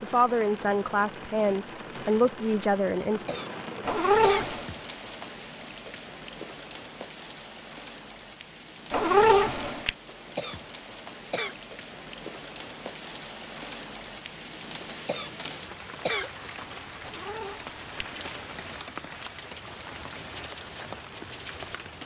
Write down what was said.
The father and son clasped hands and looked at each other an instant.